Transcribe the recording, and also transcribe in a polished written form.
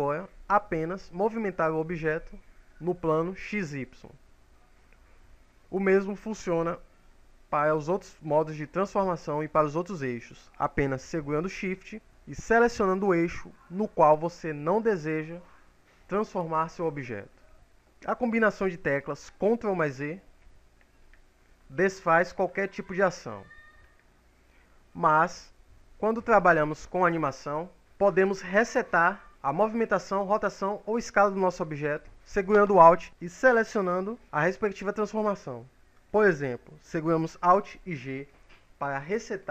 agora apenas movimentar o objeto no plano XY. O mesmo funciona para os outros modos de transformação e para os outros eixos, apenas segurando Shift e selecionando o eixo no qual você não deseja transformar seu objeto. A combinação de teclas Ctrl mais Z desfaz qualquer tipo de ação. Mas, quando trabalhamos com animação, podemos resetar a movimentação, rotação ou escala do nosso objeto, segurando Alt e selecionando a respectiva transformação. Por exemplo, seguramos Alt e G para resetar